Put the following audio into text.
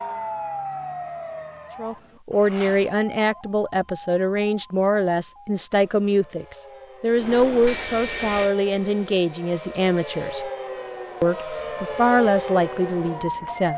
Ordinary, unactable episode arranged more or less in steichomuthics. There is no work so scholarly and engaging as the amateur's work is far less likely to lead to success.